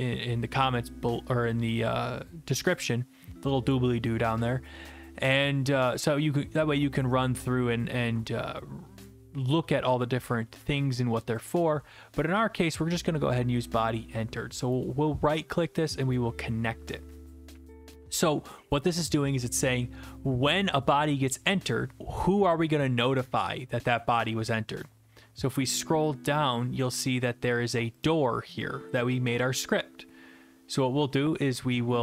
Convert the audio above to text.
in the comments or in the description, the little doobly-doo down there. And so that way you can run through and look at all the different things and what they're for. But in our case, we're just going to go ahead and use body entered. So we'll right click this and we will connect it. So what this is doing is it's saying when a body gets entered, who are we going to notify that that body was entered? So if we scroll down, you'll see that there is a door here that we made our script. So what we'll do is we will